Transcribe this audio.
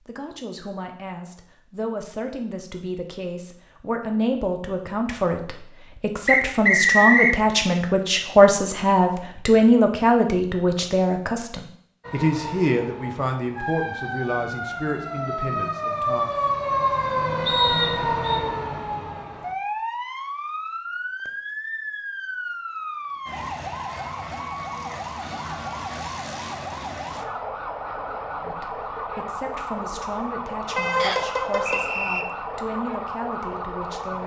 The Gauchos whom I asked, though asserting this to be the case, were unable to account for it, except from the strong attachment which horses have to any locality to which they are accustomed. It is here that we find the importance of realizing spirit's independence of time. Except from the strong attachment which horses have to any locality to which they are